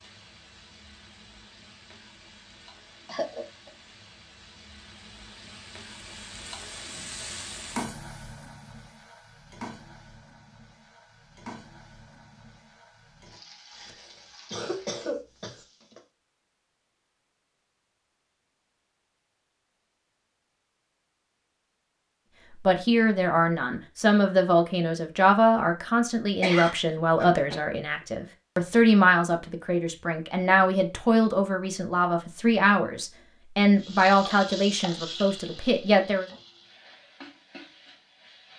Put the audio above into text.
But here there are none. Some of the volcanoes of Java are constantly in eruption while others are inactive. We're 30 miles up to the crater's brink, and now we had toiled over recent lava for 3 hours, and by all calculations we're close to the pit, yet there was...